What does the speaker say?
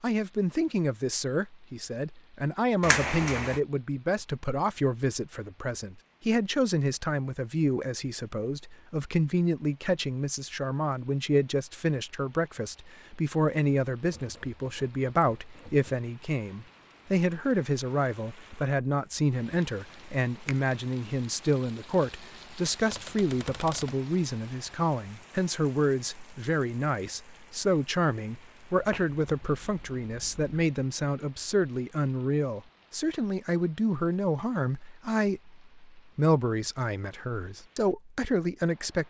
"I have been thinking of this, sir," he said, "and I am of opinion that it would be best to put off your visit for the present." He had chosen his time with a view, as he supposed, of conveniently catching Mrs. Charmande when she had just finished her breakfast, before any other business people should be about, if any came. They had heard of his arrival, but had not seen him enter, and, imagining him still in the court, discussed freely the possible reason of his calling. Hence her words, "very nice," "so charming," were uttered with a perfunctoriness that made them sound absurdly unreal. "Certainly I would do her no harm. Melbury's eye met hers. So utterly unexpected